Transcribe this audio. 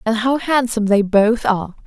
and how handsome they both are.